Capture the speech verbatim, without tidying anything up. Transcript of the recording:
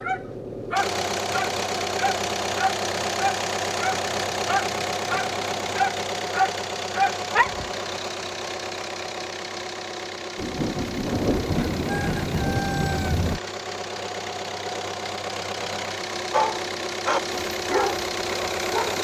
(no speech)